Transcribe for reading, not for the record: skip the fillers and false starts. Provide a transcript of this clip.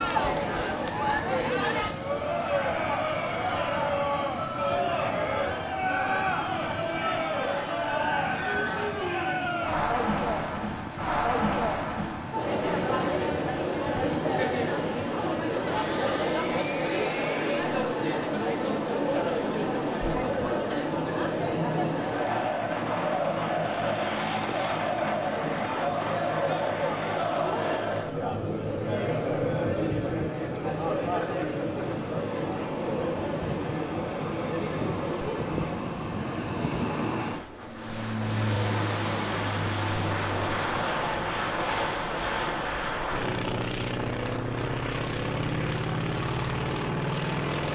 (no speech)